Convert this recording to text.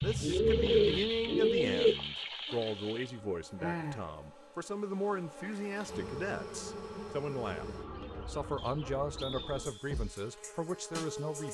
This could be the beginning of the end, drawled the lazy voice in back of Tom. For some of the more enthusiastic cadets, someone laughed. Suffer unjust and oppressive grievances for which there is no redress.